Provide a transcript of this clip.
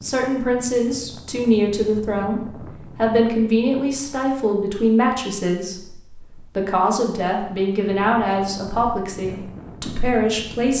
Certain princes, too near to the throne, have been conveniently stifled between mattresses, the cause of death being given out as apoplexy, to perish place